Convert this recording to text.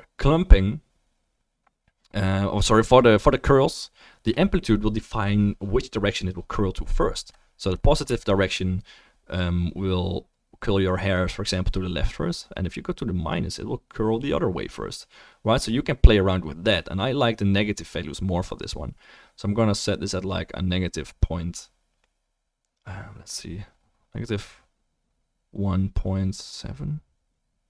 clumping, for the curls, the amplitude will define which direction it will curl to first. So the positive direction will curl your hair, for example, to the left first, and if you go to the minus, it will curl the other way first, right? So you can play around with that, and I like the negative values more for this one. So I'm gonna set this at like a negative point. Let's see, negative 1.7.